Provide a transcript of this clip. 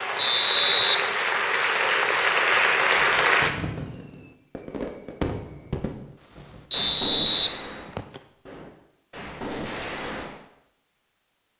(no speech)